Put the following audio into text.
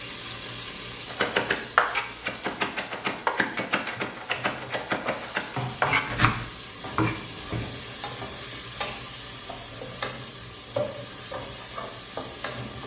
(no speech)